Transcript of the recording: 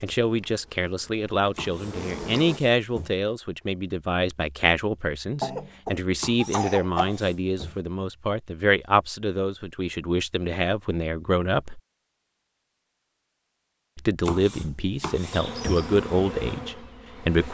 And shall we just carelessly allow children to hear any casual tales which may be devised by casual persons, and to receive into their minds ideas for the most part the very opposite of those which we should wish them to have when they are grown up? To live in peace and health to a good old age, and